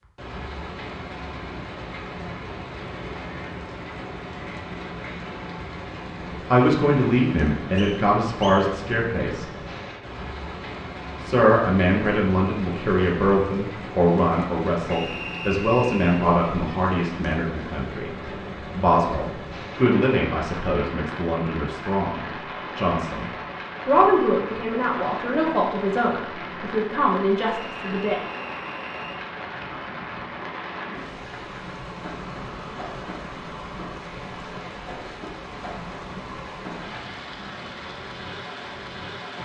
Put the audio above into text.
I was going to leave him, and had got as far as the staircase. Sir, a man bred in London will carry a burthen, or run, or wrestle, as well as a man brought up in the hardiest manner in the country. Boswell. Good living, I suppose, makes the Londoner strong. Johnson. Robin Hood became an outlaw through no fault of his own, but through the common injustice of the day.